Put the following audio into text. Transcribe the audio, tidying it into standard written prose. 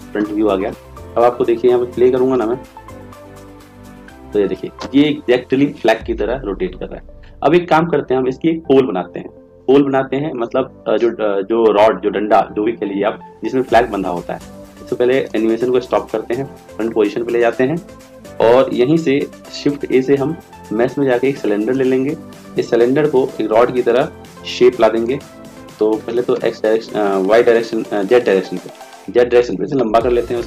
Front view आ गया। अब आपको देखिए यहाँ पे प्ले करूंगा ना मैं, तो ये देखिए ये एग्जैक्टली फ्लैग की तरह रोटेट कर रहा है। अब एक काम करते हैं, हम इसकी एक पोल बनाते हैं। पोल बनाते हैं मतलब जो रॉड, जो डंडा, जो भी कह लीजिए आप, जिसमें फ्लैग बंधा होता है। सबसे पहले एनिमेशन को स्टॉप करते हैं, फ्रंट पोजीशन पे ले जाते हैं और यहीं से शिफ्ट ए से हम मैश में जाके एक सिलेंडर ले लेंगे। इस सिलेंडर को एक रॉड की तरह शेप ला देंगे। तो पहले तो x direction, Y direction, Z direction पे, जेड डायरेक्शन पे से लंबा कर लेते हैं।